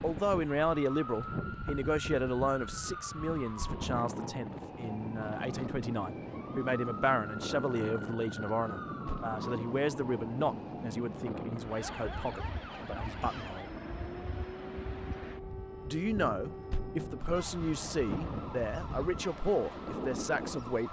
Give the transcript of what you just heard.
Although in reality a liberal, he negotiated a loan of 6 millions for Charles X in 1829, who made him a baron and chevalier of the Legion of Honor, so that he wears the ribbon not, as you would think, in his waistcoat pocket, but his buttonhole. Do you know if the person you see there are rich or poor, if their sacks of wheat